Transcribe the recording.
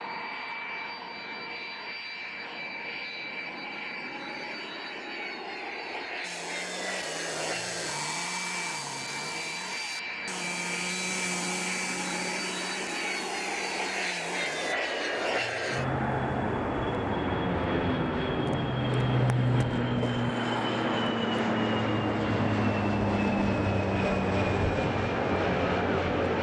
(no speech)